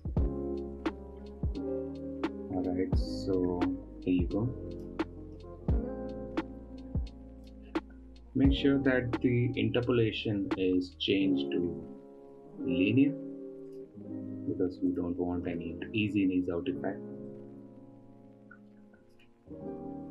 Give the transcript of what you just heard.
Alright, so here you go. Make sure that the interpolation is changed to linear because we don't want any easy in, ease out effect.